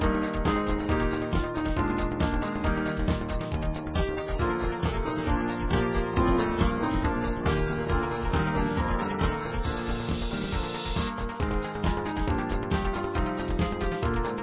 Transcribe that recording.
(no speech)